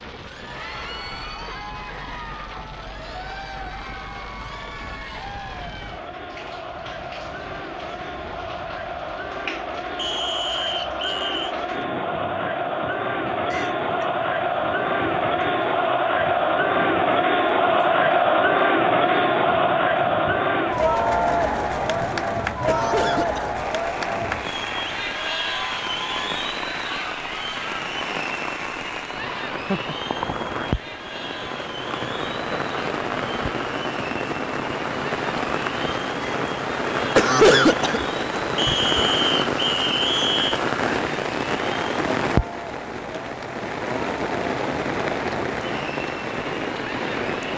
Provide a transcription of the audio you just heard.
(no speech)